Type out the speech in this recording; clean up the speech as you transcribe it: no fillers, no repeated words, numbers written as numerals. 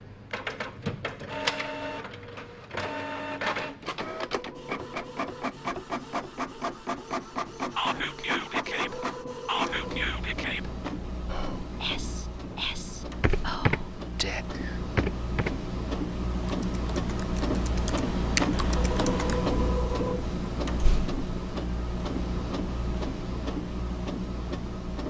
Dick.